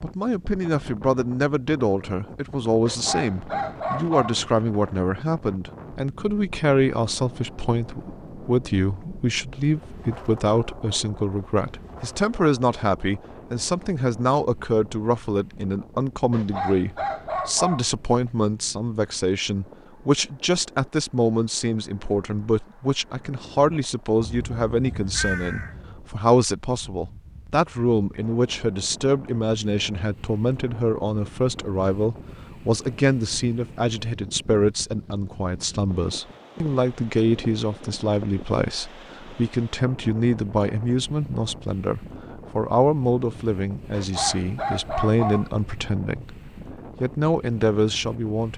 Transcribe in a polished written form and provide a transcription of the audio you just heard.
But my opinion of your brother never did alter. It was always the same. You are describing what never happened. And could we carry our selfish point with you, we should leave it without a single regret. His temper is not happy, and something has now occurred to ruffle it in an uncommon degree. Some disappointment, some vexation, which just at this moment seems important, but which I can hardly suppose you to have any concern in. For how is it possible? That room in which her disturbed imagination had tormented her on her first arrival was again the scene of agitated spirits and unquiet slumbers. Like the gaieties of this lively place, we can tempt you neither by amusement nor splendor, for our mode of living, as you see, is plain and unpretending. Yet no endeavors shall be wanting